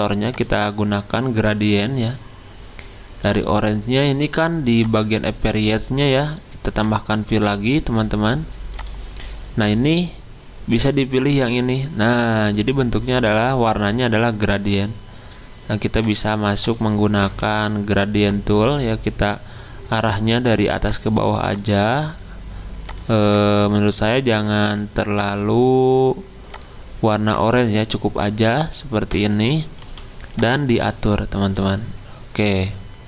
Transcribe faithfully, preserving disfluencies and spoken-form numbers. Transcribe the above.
Nya kita gunakan gradien ya. Dari orange-nya ini kan di bagian appearance-nya ya, kita tambahkan fill lagi teman-teman. Nah ini bisa dipilih yang ini. Nah jadi bentuknya adalah warnanya adalah gradien. Nah kita bisa masuk menggunakan gradient tool ya, kita arahnya dari atas ke bawah aja. E, menurut saya jangan terlalu warna orange ya, cukup aja seperti ini dan diatur teman-teman. Oke.